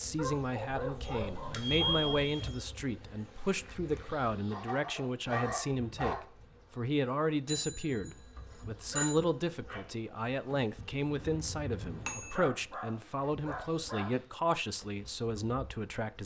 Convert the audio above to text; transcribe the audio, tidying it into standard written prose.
Seizing my hat and cane, I made my way into the street and pushed through the crowd in the direction which I had seen him take, for he had already disappeared. With some little difficulty I at length came within sight of him, approached and followed him closely yet cautiously so as not to attract his